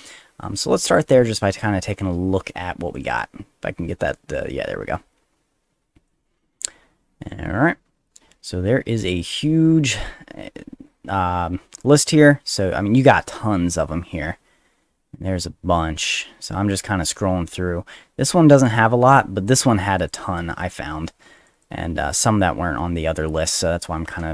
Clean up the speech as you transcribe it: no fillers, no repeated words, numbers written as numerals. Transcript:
So let's start there just by kind of taking a look at what we got. If I can get that, yeah, there we go. Alright, so there is a huge list here. So, I mean, you got tons of them here. There's a bunch. So I'm just kind of scrolling through. This one doesn't have a lot, but this one had a ton, I found. And some that weren't on the other list, so that's why I'm kind of